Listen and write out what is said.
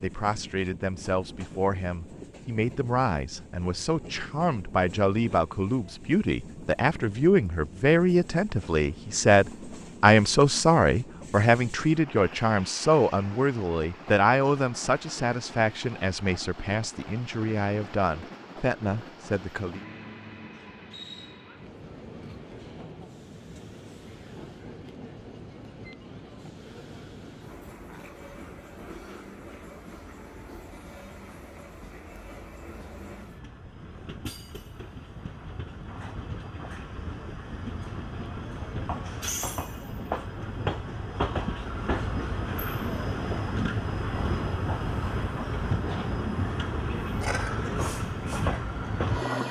They prostrated themselves before him. He made them rise, and was so charmed by Jalib al-Qulub's beauty that after viewing her very attentively, he said, "I am so sorry for having treated your charms so unworthily that I owe them such a satisfaction as may surpass the injury I have done." "Fetnah," said the Caliph,